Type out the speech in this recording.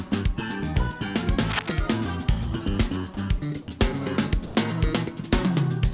(no speech)